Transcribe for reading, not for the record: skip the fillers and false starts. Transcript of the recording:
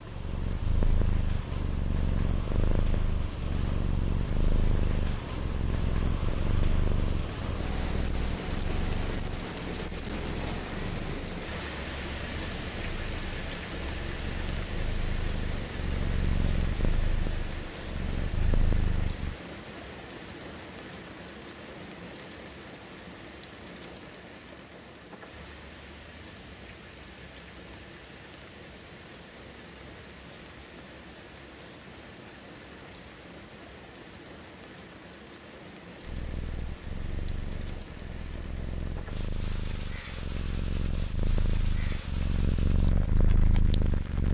(no speech)